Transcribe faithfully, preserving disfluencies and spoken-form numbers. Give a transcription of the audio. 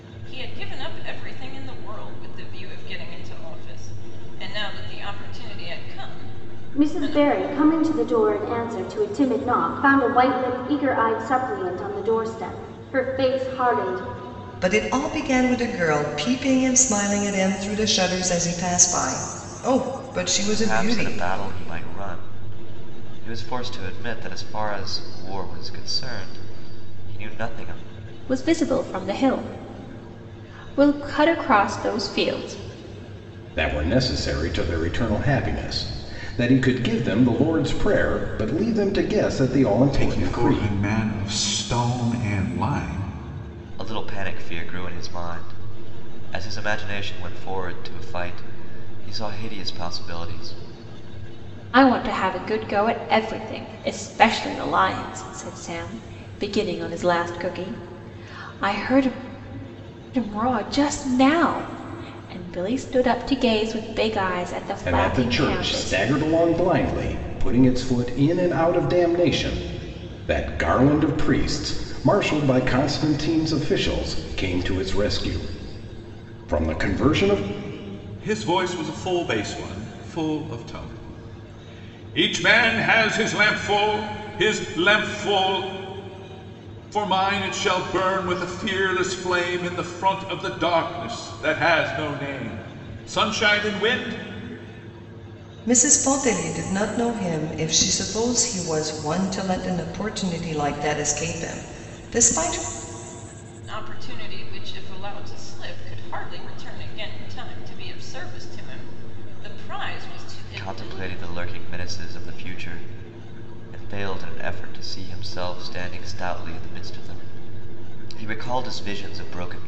He had given up everything in the world with the view of getting into office, and now that the opportunity had come... Missus Barry, coming to the door in answer to a timid knock, found a white-lipped, eager-eyed suppliant on the doorstep. Her face hardened. But it all began with a girl peeping and smiling at him through the shutters as he passed by. Oh, but she was a Perhaps beauty. In a battle he might run. He was forced to admit that as far as war was concerned, he knew nothing of it. Was visible from the hill. We'll cut across those fields. That were necessary to their eternal happiness. That he could give them the Lord's Prayer, but leave them to guess at the all-important creed. A man of stone and lime. A little panic fear grew in his mind. As his imagination went forward to a fight, he saw hideous possibilities. I want to have a good go at everything, especially the lions, said Sam, beginning on his last cookie. I heard him roar just now. And Billy stood up to gaze with big eyes at the flapping canvas. And at the church canvas. Staggered along blindly, putting its foot in and out of damnation. That garland of priests, marshaled by Constantine's officials, came to its rescue. From the conversion of... His voice was a full bass one, full of tone. Each man has his lamp full, his lamp full. For mine it shall burn with a fearless flame in the front of the darkness that has no name. Sunshine and wind. Missus Pontellier did not know him if she supposed he was one to let an opportunity like that escape him. Despite an opportunity which, if allowed to slip, could hardly return again in time to be of service to him, the prize was too... He contemplated the lurking menaces of the future, and failed in an effort to see himself standing stoutly in the midst of them. He recalled his visions of broken